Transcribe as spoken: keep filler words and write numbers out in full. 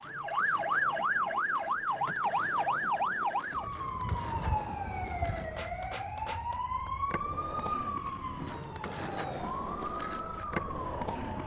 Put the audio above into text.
(no speech)